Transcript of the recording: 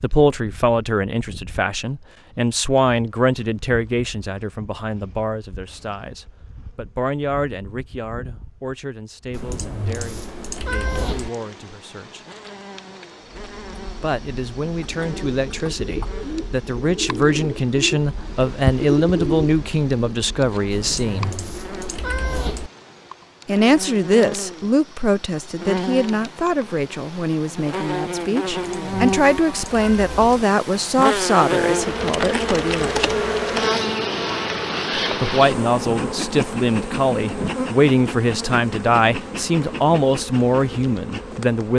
The poultry followed her in interested fashion, and swine grunted interrogations at her from behind the bars of their sties. But barnyard and rickyard, orchard and stables and dairy gave no reward to her search. But it is when we turn to electricity that the rich virgin condition of an illimitable new kingdom of discovery is seen. In answer to this, Luke protested that he had not thought of Rachel when he was making that speech, and tried to explain that all that was soft solder, as he called it, for the election. The white-nozzled, stiff-limbed collie, waiting for his time to die, seemed almost more human than the